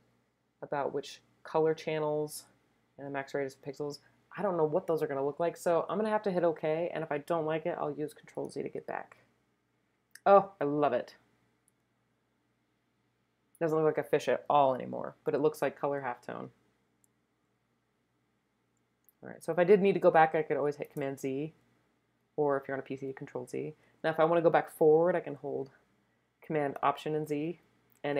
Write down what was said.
about which color channels and the max radius of pixels. I don't know what those are going to look like, so I'm going to have to hit OK, and if I don't like it, I'll use Control-Z to get back. Oh, I love it. Doesn't look like a fish at all anymore, but it looks like color halftone. All right, so if I did need to go back, I could always hit Command-Z, or if you're on a PC, Control-Z. Now, if I want to go back forward, I can hold Command-Option and Z, and